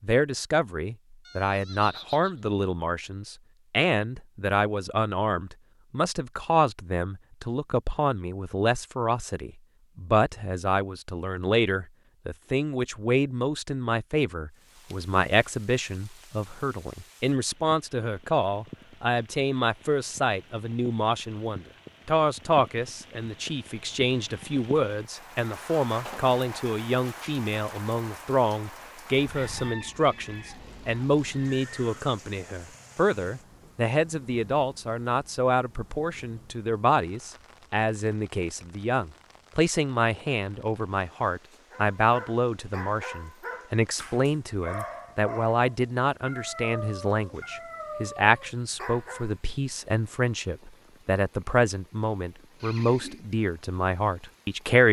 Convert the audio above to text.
Their discovery that I had not harmed the little Martians and that I was unarmed must have caused them to look upon me with less ferocity. But, as I was to learn later, the thing which weighed most in my favor was my exhibition of hurtling. In response to her call, I obtained my first sight of a new Martian wonder. Tars Tarkas and the chief exchanged a few words, and the former, calling to a young female among the throng, gave her some instructions and motioned me to accompany her. Further, the heads of the adults are not so out of proportion to their bodies as in the case of the young. Placing my hand over my heart, I bowed low to the Martian and explained to him that while I did not understand his language, his actions spoke for the peace and friendship that at the present moment were most dear to my heart. Each carried